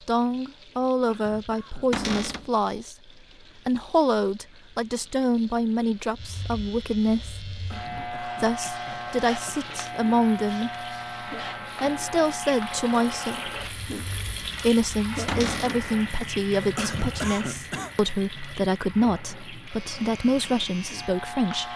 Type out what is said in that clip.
stung all over by poisonous flies, and hollowed like the stone by many drops of wickedness. Thus did I sit among them, and still said to myself, innocence is everything petty of its pettiness. I told her that I could not, but that most Russians spoke French.